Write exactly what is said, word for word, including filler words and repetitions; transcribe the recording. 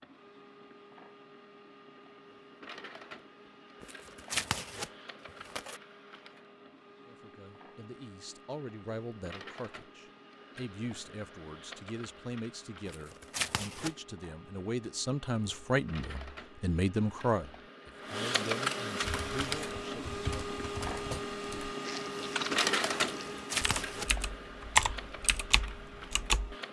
In the East already rivaled that of Carthage. Abe used afterwards to get his playmates together and preach to them in a way that sometimes frightened them and made them cry.